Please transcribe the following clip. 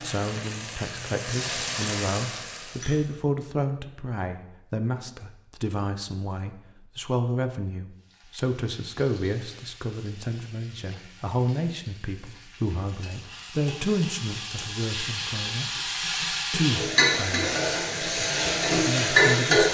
1,000 tax collectors in a row appeared before the throne to pray their master to devise some way to swell the revenue. Sotus of Scovius discovered in Central Asia a whole nation of people who are great. There are 2 instruments that are worth in progress, 2 players, and